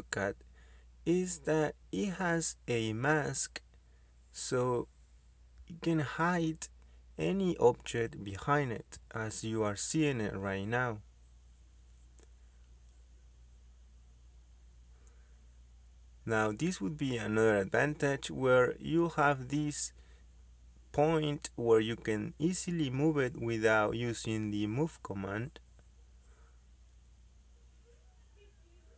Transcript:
cat is that it has a mask, so it can hide any object behind it, as you are seeing it right now. Now this would be another advantage, where you have this point where you can easily move it without using the move command.